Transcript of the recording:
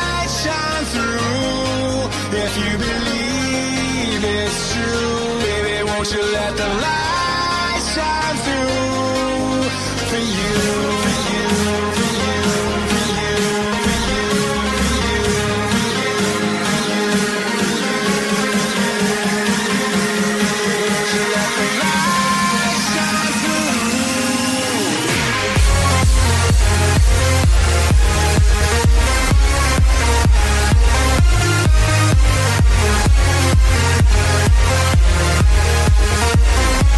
Shine through if you believe it's true. Baby, won't you let the light shine through for you, for you, for you, for you, for you, for you, for you, for you, for you. Won't you let the light shine through?